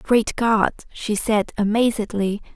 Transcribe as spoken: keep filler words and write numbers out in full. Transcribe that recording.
"Great God," she said amazedly,